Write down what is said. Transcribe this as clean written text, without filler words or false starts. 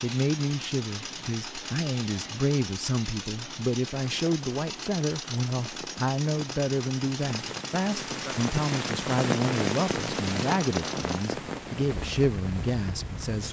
It made me shiver, 'cause I ain't as brave as some people, but if I showed the white feather, well, I knowed better than do that. Fast, when Tom was describing one of the roughest and raggedest ones, he gave a shiver and a gasp, and says,